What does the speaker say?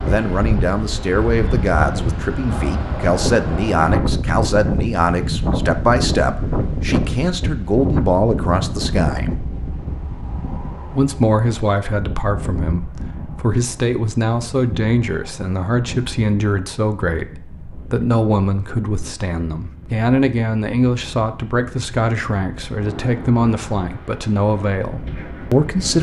Then running down the stairway of the gods with tripping feet, Chalcedony Onyx, step by step, she cast her golden ball across the sky. Once more his wife had to part from him, for his state was now so dangerous and the hardships he endured so great that no woman could withstand them. Again and again the English sought to break the Scottish ranks or to take them on the flank, but to no avail. Or consider